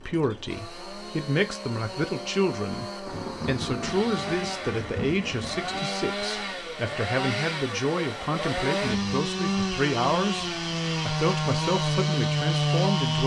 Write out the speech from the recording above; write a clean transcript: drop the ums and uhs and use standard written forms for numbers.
purity. It makes them like little children. And so true is this that at the age of 66, after having had the joy of contemplating it closely for 3 hours, I felt myself suddenly transformed into